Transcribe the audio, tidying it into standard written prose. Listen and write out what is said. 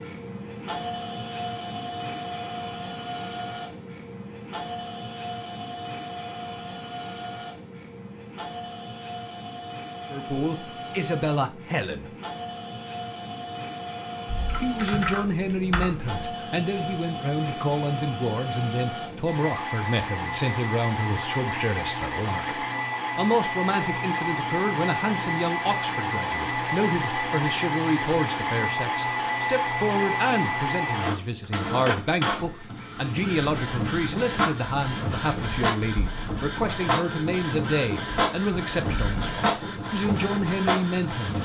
Liverpool, Isabella Helen. He was in John Henry Menton's, and then he went round to Collins and Ward's, and then Tom Rockford met him and sent him round to the sub-sheriffs for work. A most romantic incident occurred when a handsome young Oxford graduate, noted for his chivalry towards the fair sex, stepped forward and, presenting his visiting card, bank book, and genealogical tree, solicited the hand of the hapless young lady, requesting her to name the day, and was accepted on the spot. It was in John Henry Menton's,